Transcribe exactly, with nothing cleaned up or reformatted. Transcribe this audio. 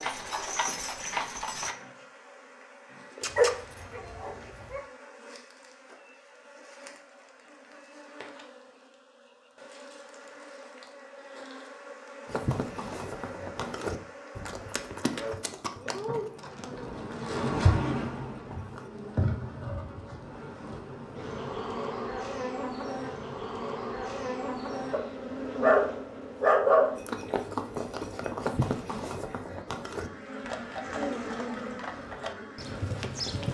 (no speech)